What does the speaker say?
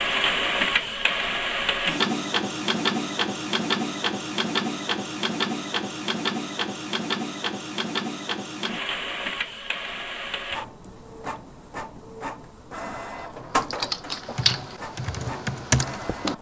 (no speech)